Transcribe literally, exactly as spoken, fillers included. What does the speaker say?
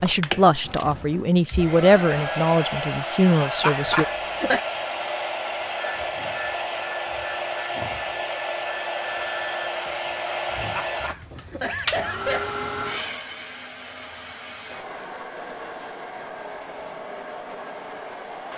I should blush to offer you any fee whatever in acknowledgment of the funeral service you...